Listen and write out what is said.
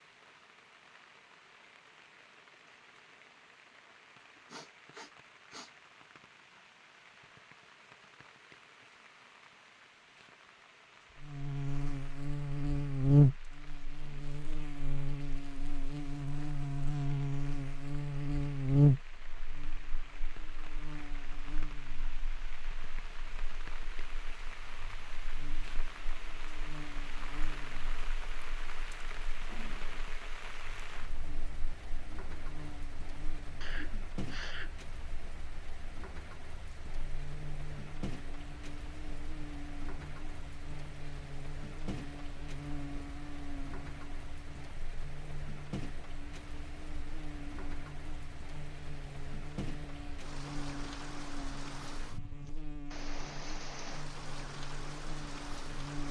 (no speech)